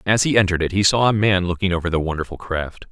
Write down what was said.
As he entered it, he saw a man looking over the wonderful craft.